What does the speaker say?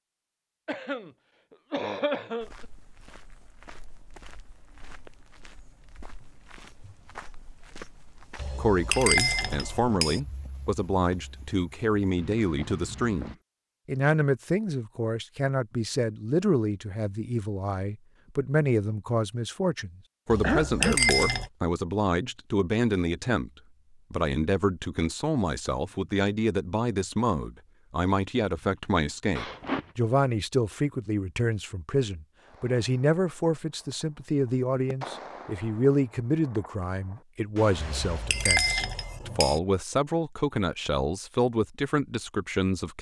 Cory Cory, as formerly, was obliged to carry me daily to the stream. Inanimate things, of course, cannot be said literally to have the evil eye, but many of them cause misfortunes. For the present, therefore, I was obliged to abandon the attempt, but I endeavored to console myself with the idea that by this mode I might yet effect my escape. Giovanni still frequently returns from prison, but as he never forfeits the sympathy of the audience, if he really committed the crime, it was in self-defense. Fall with several coconut shells filled with different descriptions of